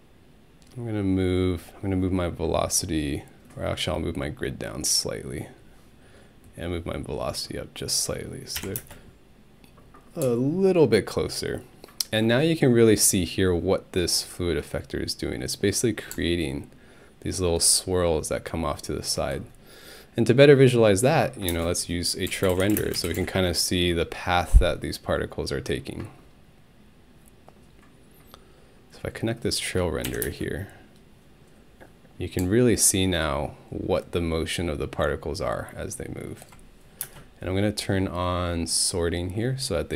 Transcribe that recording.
I'm gonna move my velocity, or actually I'll move my grid down slightly and move my velocity up just slightly, so they're a little bit closer. And now you can really see here what this fluid effector is doing. It's basically creating these little swirls that come off to the side. And to better visualize that, you know, let's use a trail render so we can kind of see the path that these particles are taking. So if I connect this trail render here, you can really see now what the motion of the particles are as they move. And I'm going to turn on sorting here so that